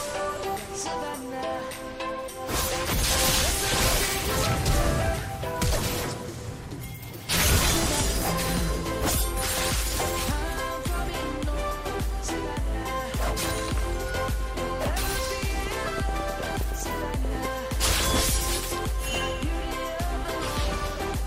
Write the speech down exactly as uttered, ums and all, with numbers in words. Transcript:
(no speech)